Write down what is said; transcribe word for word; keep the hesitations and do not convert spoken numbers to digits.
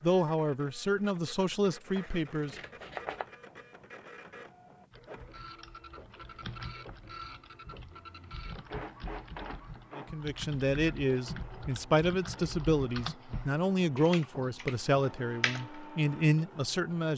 though, however, certain of the socialist free papers a conviction that it is, in spite of its disabilities, not only a growing force but a salutary one, and in a certain measure